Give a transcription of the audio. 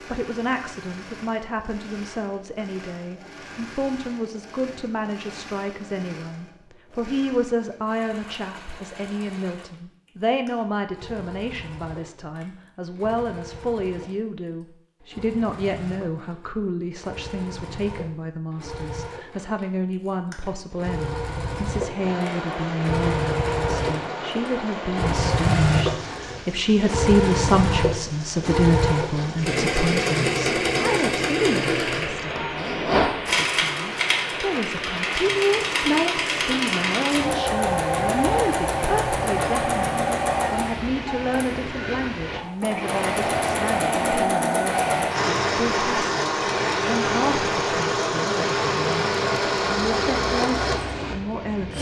but it was an accident that might happen to themselves any day, and Thornton was as good to manage a strike as anyone, for he was as iron a chap as any in Milton. They know my determination by this time, as well and as fully as you do." She did not yet know how coolly such things were taken by the masters, as having only one possible end. Mrs. Hale would have been annoyed. She would have been astonished if she had seen the sumptuousness of the dinner table and its appointments. "I have seen it, Mr. There is a continuous smell of steam and oil and music perfectly recommended. One had need to learn a different language and measure by a different standard and plan and after the transfer, and more elegant.